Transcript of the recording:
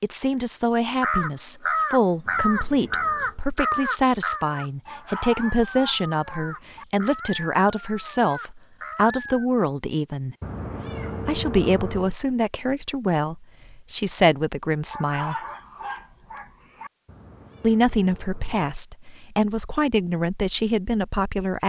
It seemed as though a happiness, full, complete, perfectly satisfying, had taken possession of her and lifted her out of herself, out of the world even. "I shall be able to assume that character well," she said with a grim smile. She knew nothing of her past, and was quite ignorant that she had been a popular